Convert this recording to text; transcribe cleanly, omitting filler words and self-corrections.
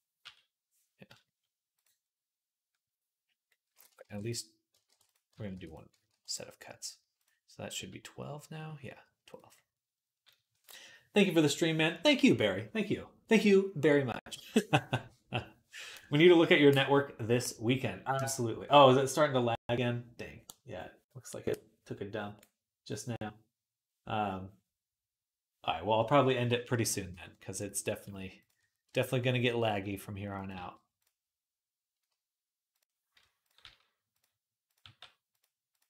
Yeah. At least we're going to do one set of cuts. So that should be 12 now. Yeah, 12. Thank you for the stream, man. Thank you, Barry. Thank you. Thank you very much. We need to look at your network this weekend. Absolutely. Oh, is it starting to lag again? Dang. Yeah, looks like it took a dump just now. All right, well, I'll probably end it pretty soon then, because it's definitely going to get laggy from here on out.